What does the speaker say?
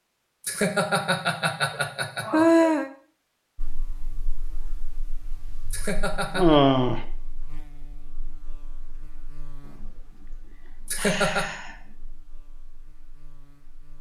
Hmm.